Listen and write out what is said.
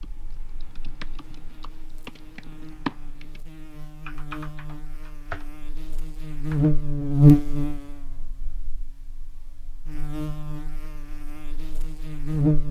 (no speech)